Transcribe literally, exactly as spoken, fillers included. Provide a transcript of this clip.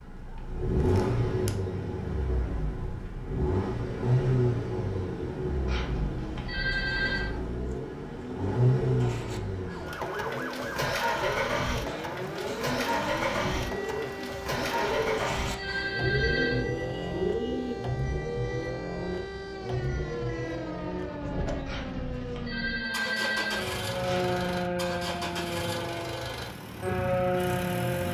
(no speech)